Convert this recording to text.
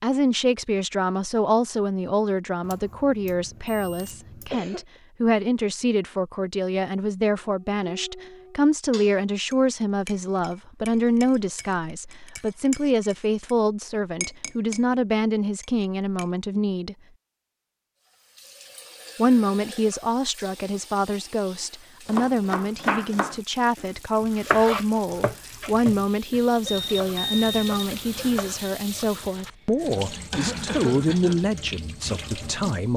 As in Shakespeare's drama, so also in the older drama, the courtiers, Perillus, Kent, who had interceded for Cordelia and was therefore banished, comes to Lear and assures him of his love, but under no disguise, but simply as a faithful old servant who does not abandon his king in a moment of need. One moment he is awestruck at his father's ghost, another moment he begins to chaff it, calling it old mole. One moment he loves Ophelia, another moment he teases her, and so forth. More is told in the legends of the time